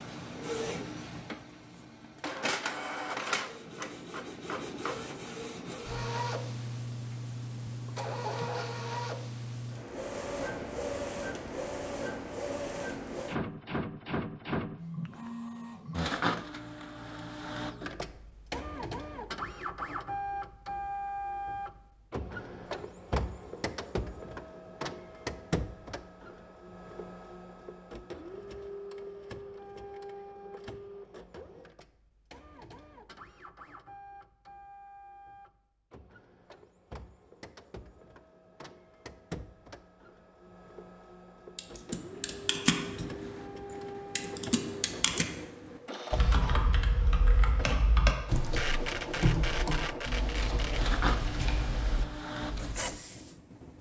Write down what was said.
(no speech)